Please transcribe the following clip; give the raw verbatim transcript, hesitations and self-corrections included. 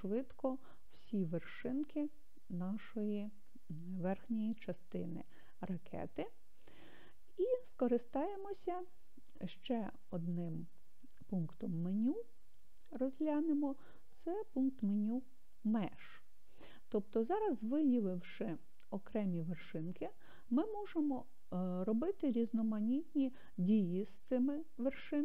швидко всі вершинки нашої верхньої частини ракети. І скористаємося ще одним пунктом меню, розглянемо, це пункт меню Mesh. Тобто зараз, виявивши окремі вершинки, ми можемо робити різноманітні дії з цими вершинками.